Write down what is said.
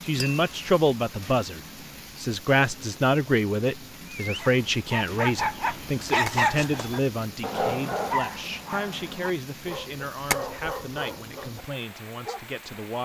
She's in much trouble about the buzzard. Says Grass does not agree with it, is afraid she can't raise it, thinks it was intended to live on decayed flesh. Sometimes she carries the fish in her arms half the night when it complains and wants to get to the water.